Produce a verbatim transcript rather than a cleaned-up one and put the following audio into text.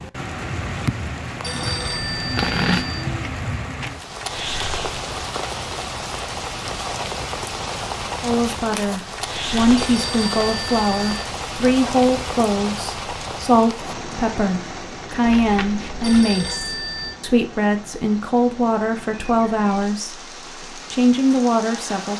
Bowl of butter, one teaspoonful of flour, three whole cloves, salt, pepper, cayenne, and mace. Sweetbreads in cold water for twelve hours, changing the water several